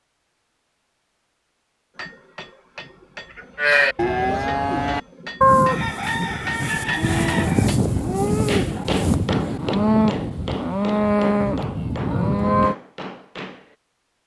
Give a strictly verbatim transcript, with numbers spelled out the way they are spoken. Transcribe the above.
(no speech)